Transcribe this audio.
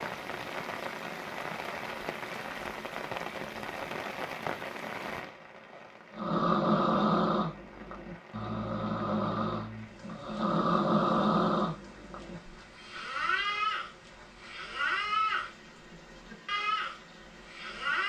(no speech)